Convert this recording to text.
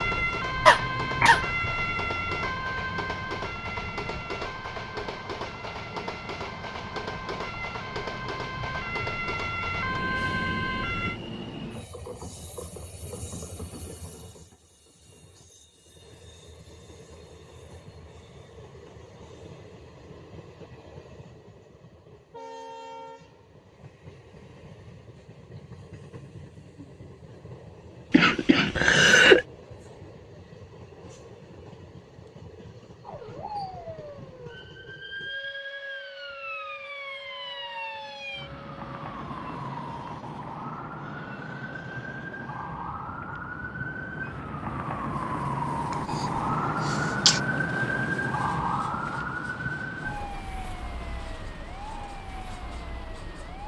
(no speech)